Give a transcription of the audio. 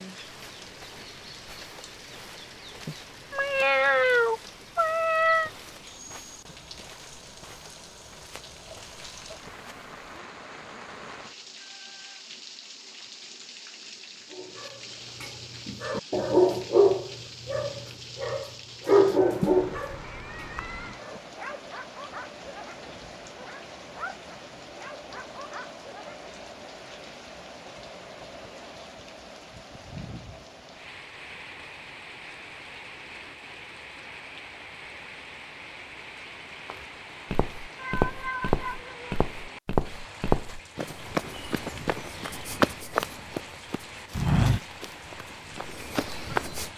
(no speech)